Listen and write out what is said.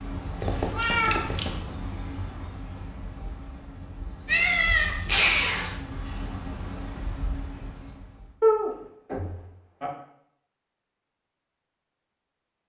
(no speech)